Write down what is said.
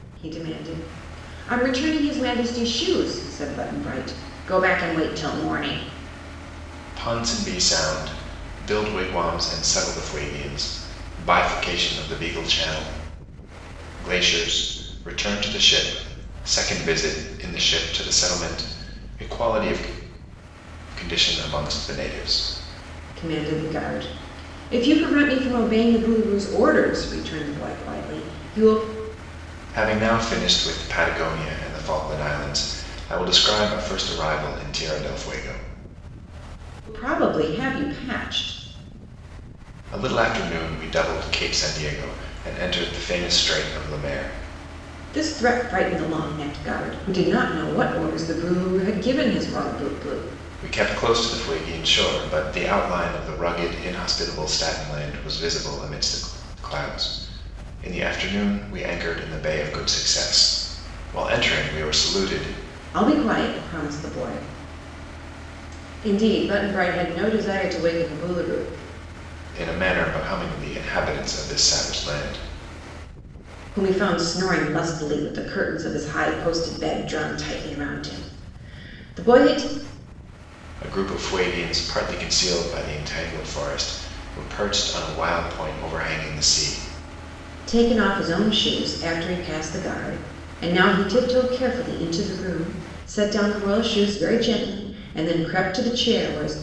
he demanded. "I'm returning His Majesty's shoes," said Button-Bright. "Go back and wait till morning." Ponsonby Sound. Build wigwams and settle the Fuegians. Bifurcation of the Beagle Channel. Glaciers. Return to the ship. Second visit in the ship to the settlement. Equality of condition amongst the natives, commanded the guard. "If you prevent me from obeying the Boolooroo's orders," returned the boy quietly, "you will..." Having now finished with Patagonia and the Falkland Islands, I will describe our first arrival in Tierra del Fuego. "We'll probably have you patched." A little after noon, we doubled Cape San Diego and entered the famous Strait of Le Maire. This threat frightened the long-necked guard, who did not know what orders the Boolooroo had given his Royal Boot-Blue. We kept close to the Fuegian shore, but the outline of the rugged, inhospitable Staten Land was visible amidst the clouds. In the afternoon, we anchored in the Bay of Good Success. While entering, we were saluted. "I'll be quiet," promised the boy. Indeed, Button-Bright had no desire to waken the Boolooroo, in a manner becoming the inhabitants of this savage land, whom we found snoring lustily with the curtains of his high-posted bed drawn tightly around him. The boy had... A group of Fuegians, partly concealed by the entangled forest, were perched on a wild point overhanging the sea. Taken off his own shoes after he passed the guard, and now he tiptoed carefully into the room, set down the royal shoes very gently, and then crept to the chair where his